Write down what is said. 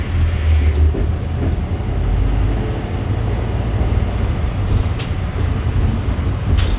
(no speech)